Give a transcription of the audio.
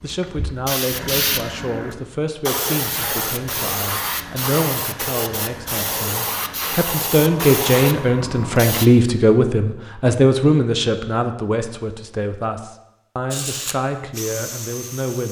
The ship which now lay close to our shore was the first we had seen since we came to the isle, and no one could tell when next time came. Captain Stone gave Jane, Ernst and Frank leave to go with him, as there was room in the ship now that the Wests were to stay with us. The sky clear and there was no wind.